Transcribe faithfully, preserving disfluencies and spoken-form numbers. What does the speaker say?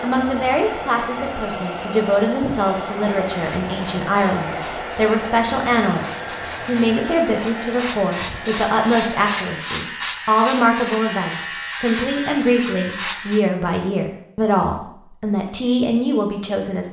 Among the various classes of persons who devoted themselves to literature in ancient Ireland, there were special annalists, who made it their business to record, with the utmost accuracy, all remarkable events, complete and briefly, year by year, of it all; and that T and U will be chosen as